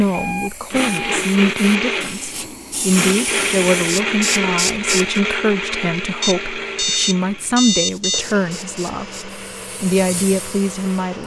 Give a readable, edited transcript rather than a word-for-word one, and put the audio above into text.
home with coldness and indifference. Indeed, there was a look in her eyes which encouraged him to hope that she might some day return his love, and the idea pleased him mightily.